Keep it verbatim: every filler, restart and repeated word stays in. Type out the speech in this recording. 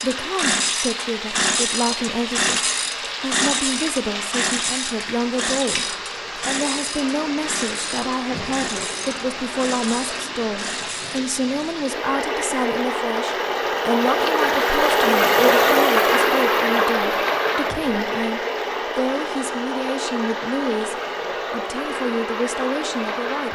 "The Count," said Hilda, with laughing emphasis, "has not been visible since he entered yonder door, and there has been no message that I have heard of. It was before La Masque's door, and Sir Norman was out of the saddle in the flesh, and knocking like a postman or the herald is heard on the door. The King, and, though his mediation with Louis, obtained for you the restoration of your right."